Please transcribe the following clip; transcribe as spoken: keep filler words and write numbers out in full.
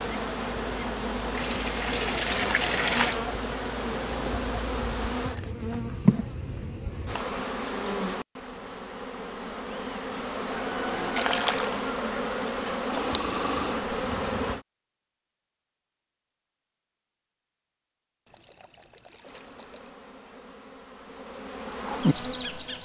(no speech)